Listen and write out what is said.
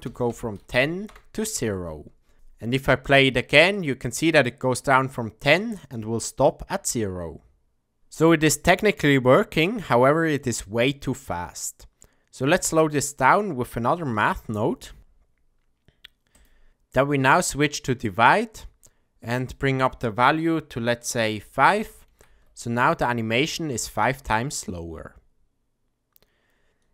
to go from 10 to 0. And if I play it again, you can see that it goes down from 10 and will stop at 0. So it is technically working, however it is way too fast. So let's slow this down with another math node. Then we now switch to divide and bring up the value to, let's say, 5. So now the animation is 5 times slower.